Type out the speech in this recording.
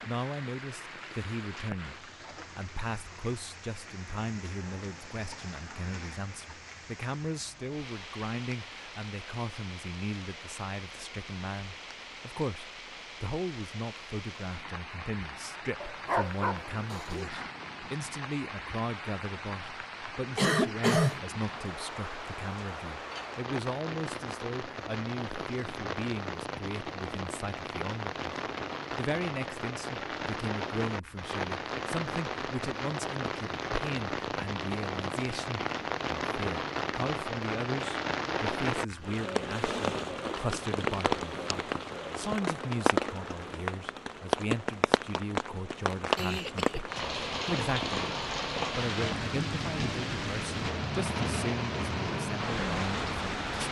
Now I noticed that he returned, and passed close just in time to hear Millard's question and Kennedy's answer. The cameras still were grinding, and they caught him as he kneeled at the side of the stricken man. Of course, the whole was not photographed in a continuous strip from one camera pose. Instantly a crowd gathered about, but in such a way as not to obstruct the camera view. It was almost as though a new fearful being was created within sight of the onlookers. The very next instant there came a groan from Shirley, something which at once indicated pain and realization and fear. Out from the others, their faces weirdly ashen, clustered about in front. Sounds of music caught our ears as we entered the studio courtyard of Management Pictures. Not exactly, but I will identify the guilty person just as soon as we assemble around